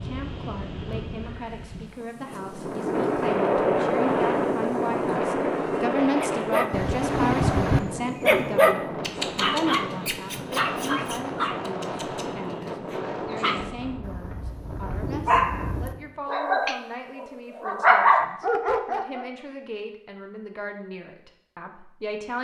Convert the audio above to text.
Cam Clark, late Democratic Speaker of the House, is being claimed to ensuring that behind the White House, governments derive their just powers from consent of the government. And then of the White House, bearing the same words, are arrested. Let your follower come nightly to me for instructions. Let him enter the gate and remain in the garden near it. The Italian